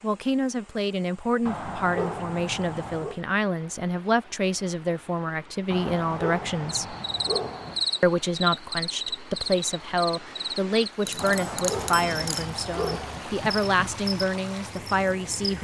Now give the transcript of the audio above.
Volcanoes have played an important part in the formation of the Philippine Islands and have left traces of their former activity in all directions. Which is not quenched, the place of hell, the lake which burneth with fire and brimstone, the everlasting burnings, the fiery sea